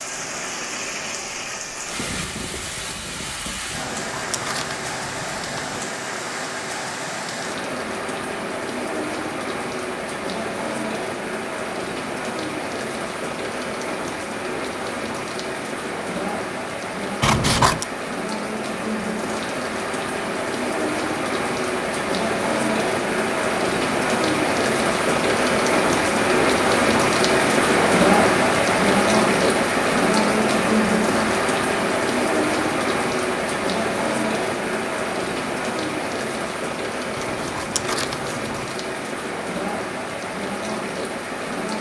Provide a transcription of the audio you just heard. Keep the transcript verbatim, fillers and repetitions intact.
(no speech)